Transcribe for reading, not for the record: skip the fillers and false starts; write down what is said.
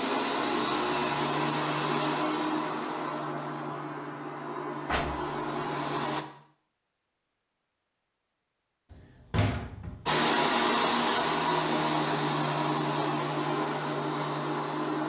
(no speech)